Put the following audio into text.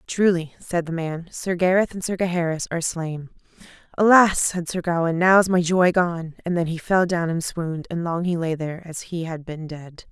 "Truly," said the man, "Sir Gareth and Sir Gaheris are slain." "Alas," said Sir Gawain, "now is my joy gone." And then he fell down and swooned, and long he lay there as he had been dead.